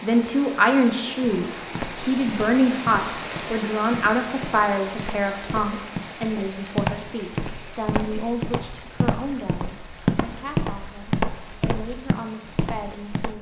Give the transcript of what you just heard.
Then 2 iron shoes, heated burning hot, were drawn out of the fire with a pair of tongs and laid before her feet. Down the old witch took her own daughter, a half off her, and laid her on the bed in